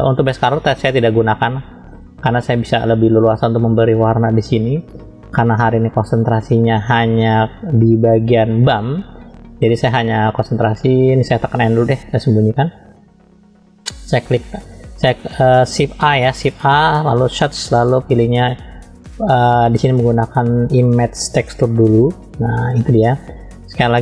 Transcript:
Untuk base color saya tidak gunakan karena saya bisa lebih leluasa untuk memberi warna di sini. Karena hari ini konsentrasinya hanya di bagian BAM, jadi saya hanya konsentrasi. Ini saya tekan dulu deh, saya sembunyikan. Saya klik, shift A ya, shift A, lalu search, lalu pilihnya di sini menggunakan image texture dulu. Nah itu dia. Sekali lagi